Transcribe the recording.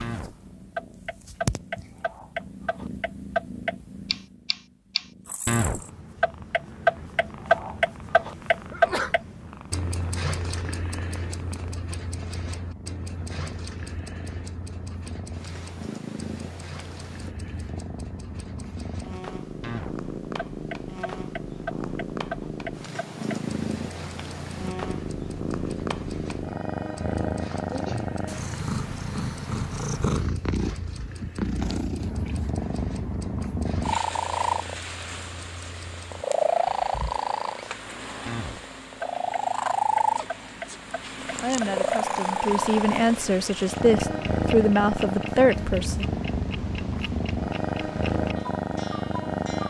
I am not accustomed to receive an answer such as this through the mouth of the third person.